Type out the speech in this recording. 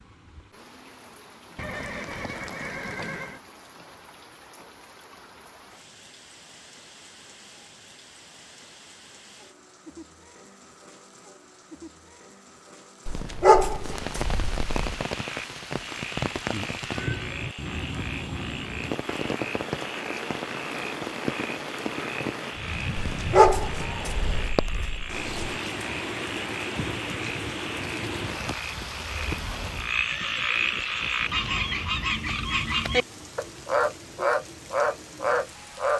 (no speech)